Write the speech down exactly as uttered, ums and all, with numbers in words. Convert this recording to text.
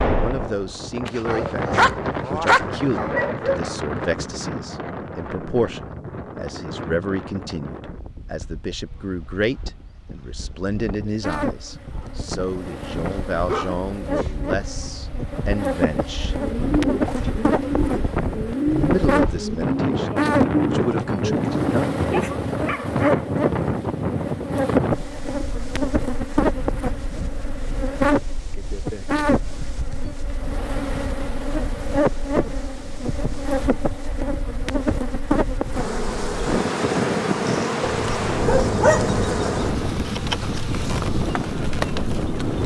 one of those singular effects which are peculiar to this sort of ecstasies, in proportion as his reverie continued. As the bishop grew great and resplendent in his eyes, so did Jean Valjean grow less and vanish. In the middle of this meditation, which would have contributed nothing,